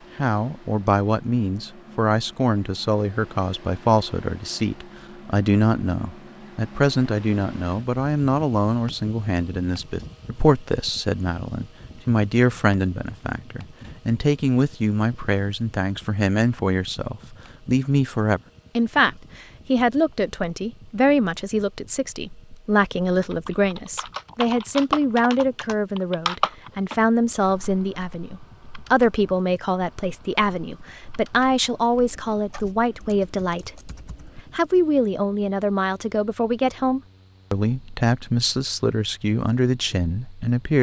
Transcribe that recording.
How, or by what means (for I scorn to sully her cause by falsehood or deceit) I do not know. At present I do not know, but I am not alone or single handed in this business. Report this, said Madeline, to my dear friend and benefactor, and taking with you my prayers and thanks for him and for yourself, leave me forever. In fact, he had looked at 20 very much as he looked at 60, lacking a little of the greyness. They had simply rounded a curve in the road and found themselves in the avenue. Other people may call that place the avenue, but I shall always call it the White Way of Delight. Have we really only another mile to go before we get home? Tapped Mrs. Sliderskew under the chin and appeared